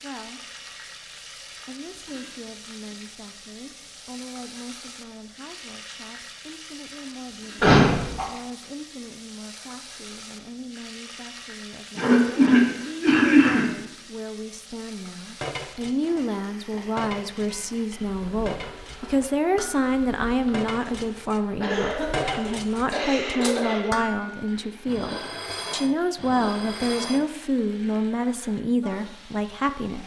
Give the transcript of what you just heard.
Well, in this new field of manufacturing, only like most of Madame How's workshops, infinitely more beautiful, as well as infinitely more crafty than any manufactory of Madame where we stand now. And new lands will rise where seas now roll, because they're a sign that I am not a good farmer enough, and have not quite turned my wild into field. She knows well that there is no food nor medicine either, like happiness.